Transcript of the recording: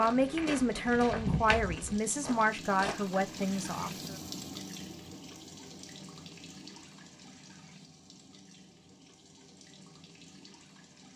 While making these maternal inquiries, Mrs. Marsh got her wet things off.